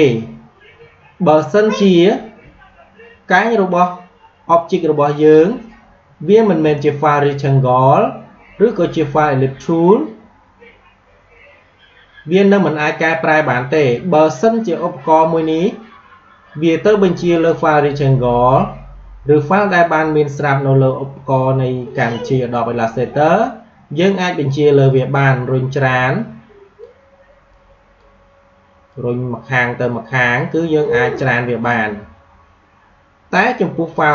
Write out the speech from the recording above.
bờ sân chia cái robot object robot dưỡng viên mình chia file rectangle rước có chia file ellipse viên nó mình ai cài prai bản tệ bờ sân chia opco môi ní vì tới bên chia lơ file rectangle rồi file đại ban min srap nó lơ opco này càng chia đỏ về là setter dương ai bên chia lơ việc bàn rồi trán rồi mặt hàng từ mặt hàng cứ dương ai tràn việc bàn tái trong cú file